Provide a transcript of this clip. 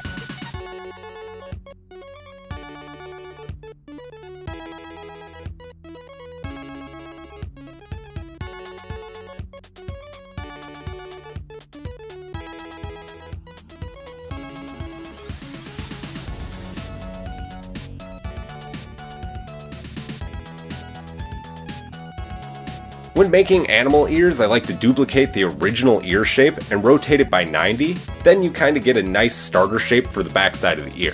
When making animal ears, I like to duplicate the original ear shape and rotate it by 90, then you kind of get a nice starter shape for the backside of the ear.